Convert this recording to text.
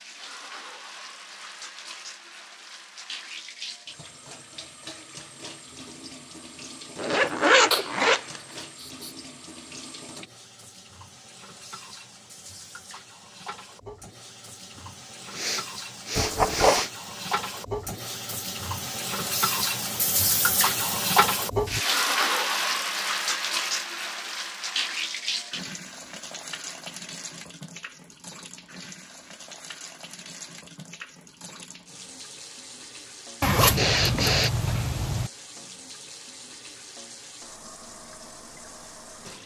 (no speech)